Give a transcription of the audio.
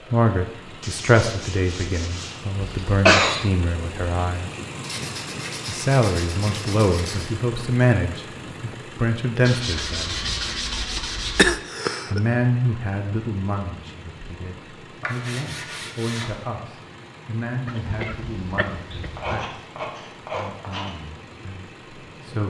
Margaret, distressed with the day's beginning, followed the burning steamer with her eye. His salary is much lower, but he hopes to manage a branch of Dempster's side. A man who had little money, she repeated. Owing to us. A man who had little money. So